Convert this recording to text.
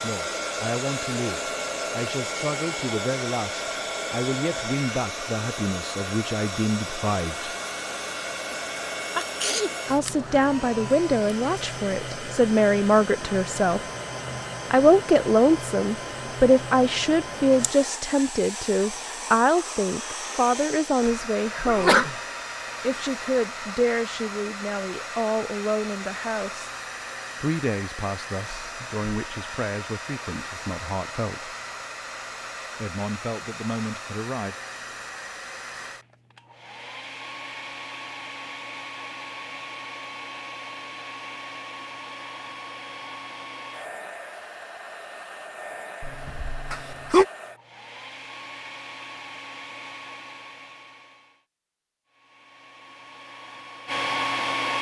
No, I want to live. I shall struggle to the very last. I will yet win back the happiness of which I have been deprived. I'll sit down by the window and watch for it, said Mary Margaret to herself. I won't get lonesome, but if I should feel just tempted to, I'll think Father is on his way home. If she could, dare she leave Nellie all alone in the house. 3 days passed thus, during which his prayers were frequent, if not heartfelt. Edmond felt that the moment had arrived.